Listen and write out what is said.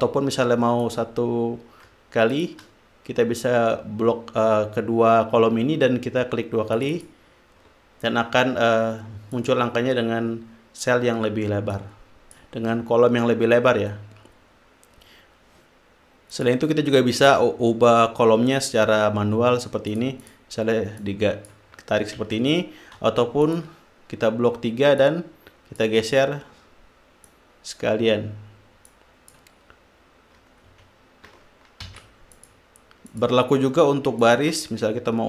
ataupun misalnya mau 1 kali, kita bisa blok kedua kolom ini dan kita klik 2 kali dan akan muncul angkanya dengan sel yang lebih lebar, dengan kolom yang lebih lebar ya. Selain itu kita juga bisa ubah kolomnya secara manual seperti ini, misalnya ditarik seperti ini, ataupun kita blok 3 dan kita geser sekalian. Berlaku juga untuk baris, misalnya kita mau